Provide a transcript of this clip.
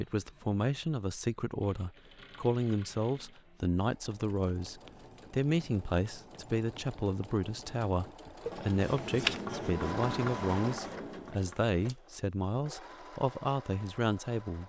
It was the formation of a secret order, calling themselves the Knights of the Rose, their meeting place to be the chapel of the Brutus Tower, and their object to be the righting of wrongs, as they, said Myles, of Arthur his Round Table